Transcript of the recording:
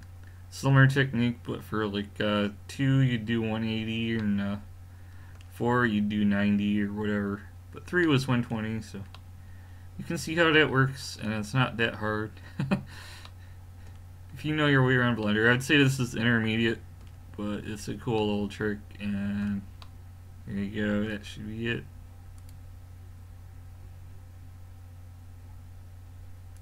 Similar technique, but for like 2 you do 180 and 4 you do 90 or whatever. But 3 was 120, so you can see how that works, and it's not that hard. If you know your way around Blender, I'd say this is intermediate, but it's a cool little trick. And there you go, that should be it.